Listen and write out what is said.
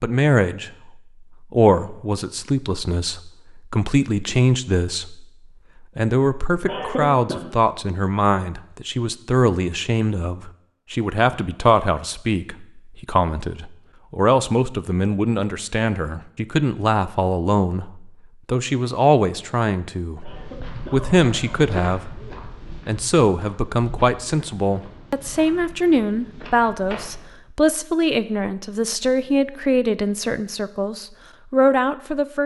But marriage, or was it sleeplessness, completely changed this, and there were perfect crowds of thoughts in her mind that she was thoroughly ashamed of. She would have to be taught how to speak, he commented, or else most of the men wouldn't understand her. She couldn't laugh all alone, though she was always trying to. With him she could have, and so have become quite sensible. That same afternoon, Baldos, blissfully ignorant of the stir he had created in certain circles, rode out for the first